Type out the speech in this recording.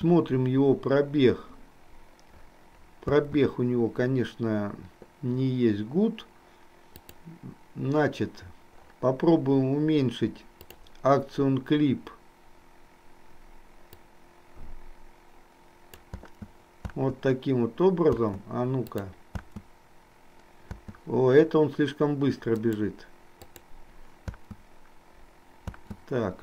Смотрим его пробег. Пробег у него, конечно, не есть good. Значит, попробуем уменьшить Action Clip. Вот таким вот образом. А ну-ка. О, это он слишком быстро бежит. Так,